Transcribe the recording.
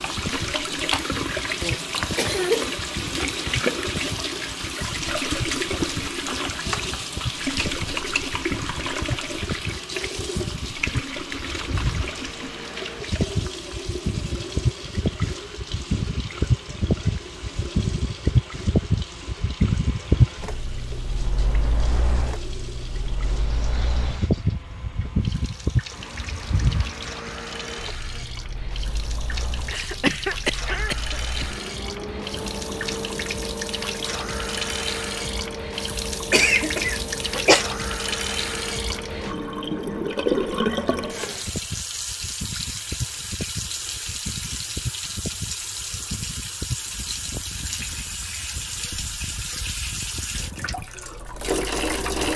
(no speech)